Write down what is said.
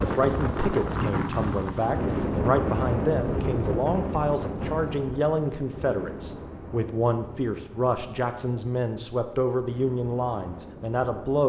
The frightened pickets came tumbling back, and right behind them came the long files of charging, yelling Confederates. With one fierce rush, Jackson's men swept over the Union lines, and at a blow